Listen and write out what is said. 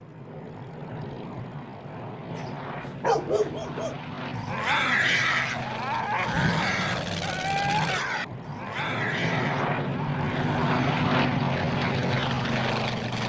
(no speech)